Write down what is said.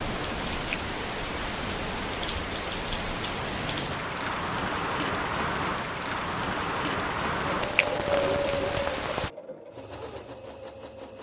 (no speech)